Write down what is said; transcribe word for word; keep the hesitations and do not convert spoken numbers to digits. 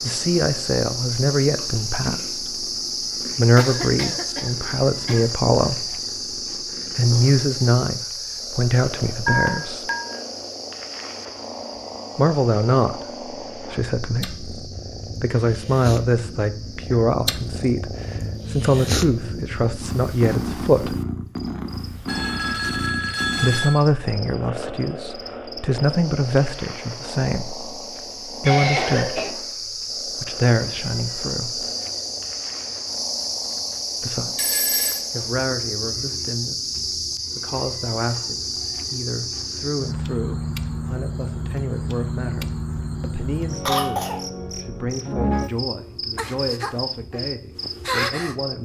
The sea I sail has never yet been passed. Minerva breathes and pilots me Apollo, and Muses nine point out to me the bears. Marvel thou not, she said to me, because I smile at this thy puerile conceit, since on the truth it trusts not yet its foot. And if some other thing your love seduce, 'tis nothing but a vestige of the same, ill understood, which there is shining through. Besides, if rarity were of this dimness, the cause thou askest, either through and through, find it less attenuate were of matter, a Penean foliage should bring forth joy to the joyous Delphic deity, when any one